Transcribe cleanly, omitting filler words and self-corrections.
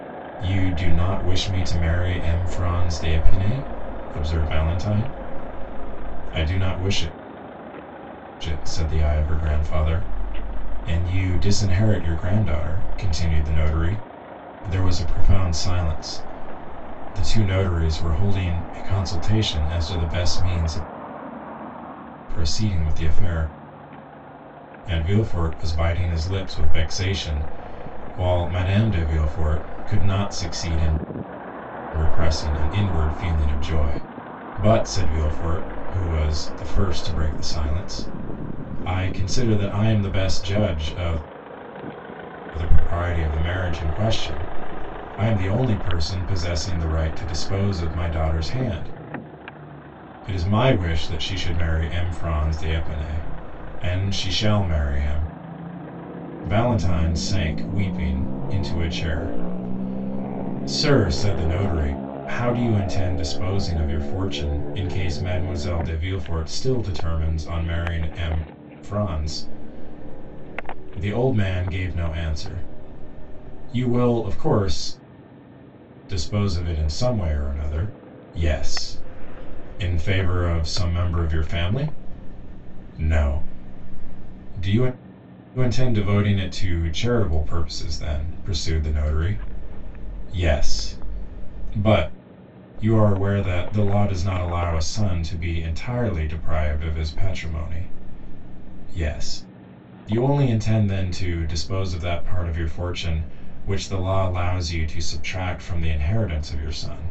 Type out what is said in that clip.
"You do not wish me to marry M. Franz d'Épinay?" observed Valentine. "I do not wish it," said the eye of her grandfather. "And you disinherit your granddaughter," continued the notary. There was a profound silence. The two notaries were holding a consultation as to the best means of proceeding with the affair, and Villefort was biting his lips with vexation, while Madame de Villefort could not succeed in repressing an inward feeling of joy. "But," said Villefort, who was the first to break the silence, "I consider that I am the best judge of the propriety of the marriage in question. I am the only person possessing the right to dispose of my daughter's hand. It is my wish that she should marry M. Franz d'Épinay, and she shall marry him." Valentine sank, weeping, into a chair. "Sir," said the notary, "how do you intend disposing of your fortune in case Mademoiselle de Villefort still determines on marrying M. Franz?" The old man gave no answer. "You will, of course, dispose of it in some way or another?" "Yes." "In favor of some member of your family?" "No." "Do you intend devoting it to charitable purposes, then?" pursued the notary. "Yes." "But you are aware that the law does not allow a son to be entirely deprived of his patrimony?" "Yes." "You only intend, then, to dispose of that part of your fortune which the law allows you to subtract from the inheritance of your son?"